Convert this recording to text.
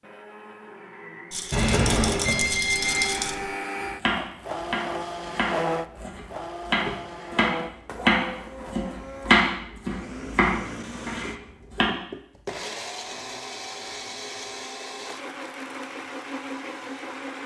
(no speech)